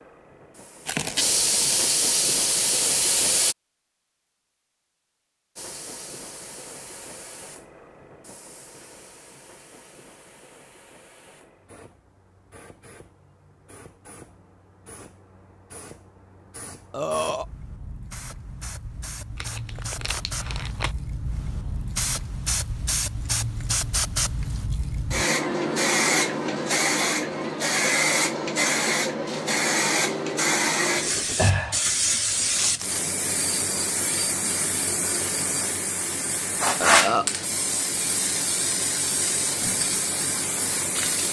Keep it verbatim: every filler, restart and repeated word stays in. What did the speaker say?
Oh. Uh.